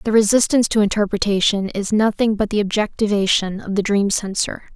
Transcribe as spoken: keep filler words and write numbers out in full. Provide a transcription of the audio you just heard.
The resistance to interpretation is nothing but the objectivation of the dream sensor.